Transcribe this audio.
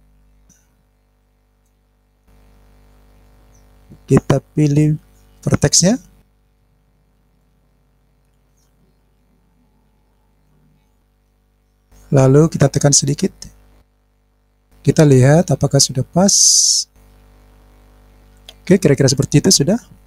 Kita pilih vertexnya. Lalu kita tekan sedikit. Kita lihat apakah sudah pas. Oke, kira-kira seperti itu sudah.